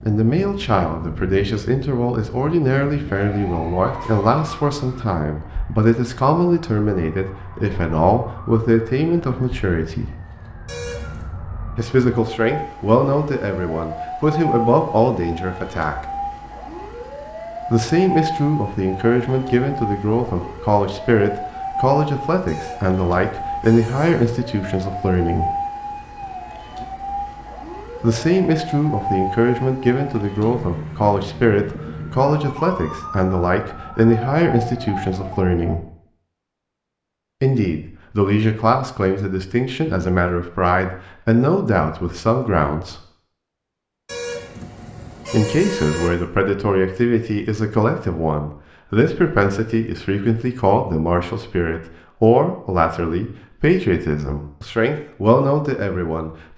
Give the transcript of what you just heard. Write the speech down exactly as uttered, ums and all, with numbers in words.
and the male child of the predaceous interval is ordinarily fairly well marked and lasts for some time, but it is commonly terminated, if at all, with the attainment of maturity. His physical strength, well known to everyone, put him above all danger of attack. The same is true of the encouragement given to the growth of college spirit, college athletics, and the like in the higher institutions of learning. The same is true of the encouragement given to the growth of college spirit, college athletics, and the like in the higher institutions of learning. Indeed, the leisure class claims the distinction as a matter of pride, and no doubt with some grounds. In cases where the predatory activity is a collective one, this propensity is frequently called the martial spirit, or, latterly, patriotism. Strength, well known to everyone,